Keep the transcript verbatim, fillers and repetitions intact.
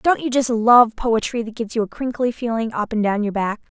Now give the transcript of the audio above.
Don't you just love poetry that gives you a crinkly feeling up and down your back?